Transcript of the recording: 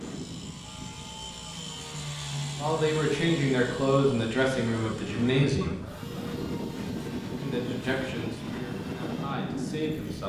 While they were changing their clothes in the dressing room of the gymnasium, the dejections were not high to save themselves.